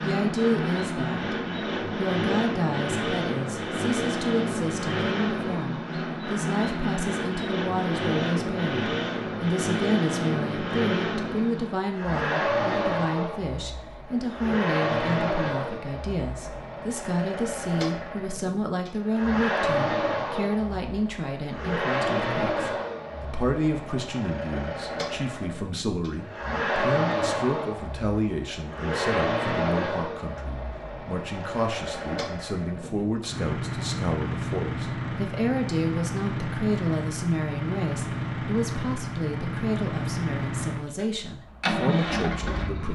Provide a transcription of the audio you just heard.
The idea is that where God dies, that is, ceases to exist in human form, his life passes into the waters where he is buried, and this again is merely a theory to bring the divine water and the divine fish into harmony with anthropomorphic ideas. This god of the sea, who was somewhat like the Roman Neptune, carried a lightning trident and caused earthquakes. A party of Christian Indians, chiefly from Sillery, planned a stroke of retaliation and set out for the Mohawk country, marching cautiously and sending forward scouts to scour the forest. If Eridu was not the cradle of the Sumerian race, it was possibly the cradle of Sumerian civilization. Form a church under the